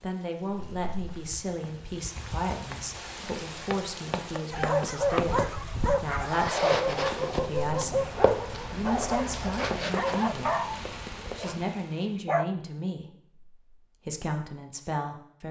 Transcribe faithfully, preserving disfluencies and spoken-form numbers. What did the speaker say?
Then they won't let me be silly in peace and quietness, but will force me to be as wise as they are. Now that's no finish with the Thiasse. You must ask Margaret, not me, dear. She's never named your name to me." His countenance fell.